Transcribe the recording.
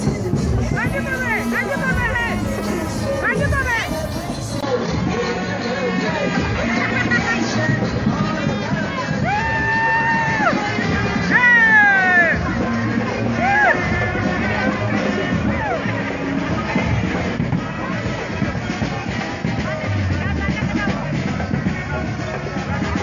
(no speech)